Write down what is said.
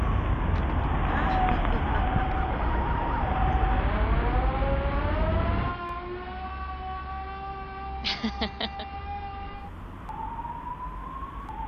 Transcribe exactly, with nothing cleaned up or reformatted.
(no speech)